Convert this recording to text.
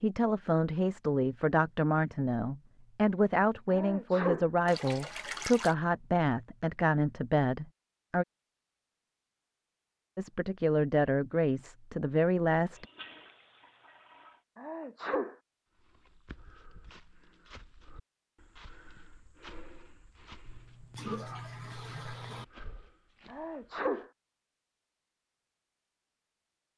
He telephoned hastily for Dr. Martineau, and without waiting for his arrival, took a hot bath and got into bed. This particular debtor grace to the very last.